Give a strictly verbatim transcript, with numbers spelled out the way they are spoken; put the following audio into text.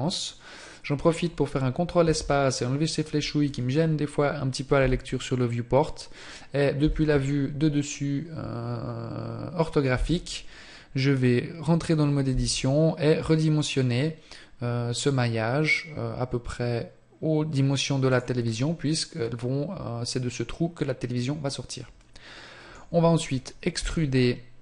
J'en profite pour faire un contrôle espace et enlever ces fléchouilles qui me gênent des fois un petit peu à la lecture sur le viewport. Et depuis la vue de dessus euh, orthographique, je vais rentrer dans le mode édition et redimensionner euh, ce maillage euh, à peu près aux dimensions de la télévision, puisqu'elles vont, euh, c'est de ce trou que la télévision va sortir. On va ensuite extruder